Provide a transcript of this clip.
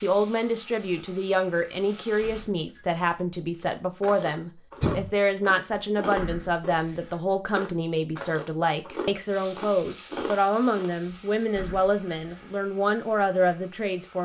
The old men distribute to the younger any curious meats that happen to be set before them, if there is not such an abundance of them that the whole company may be served alike. Makes their own clothes, but all among them, women as well as men, learn one or other of the trades